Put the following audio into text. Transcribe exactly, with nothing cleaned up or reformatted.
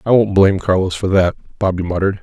I won't blame Carlos for that, Bobby muttered.